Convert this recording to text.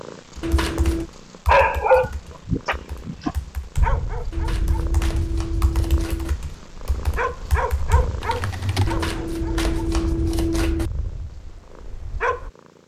(no speech)